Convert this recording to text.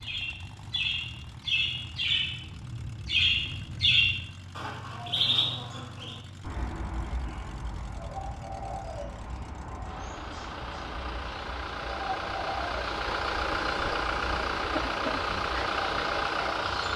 (no speech)